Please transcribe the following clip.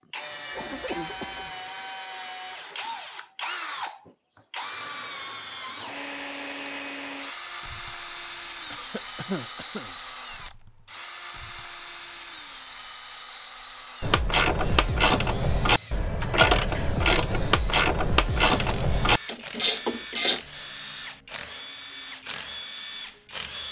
(no speech)